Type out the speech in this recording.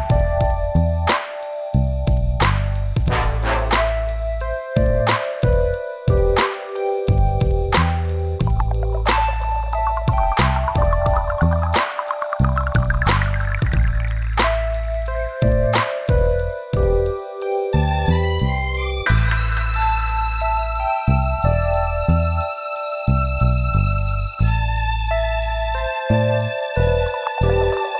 (no speech)